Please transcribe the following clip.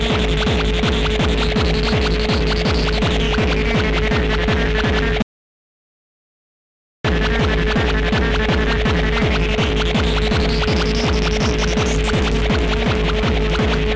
(no speech)